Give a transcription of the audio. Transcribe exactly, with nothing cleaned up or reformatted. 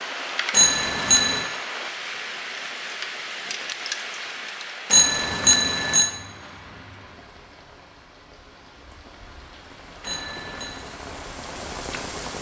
(no speech)